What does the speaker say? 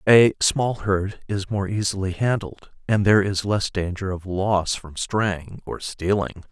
A small herd is more easily handled, and there is less danger of loss from straying or stealing.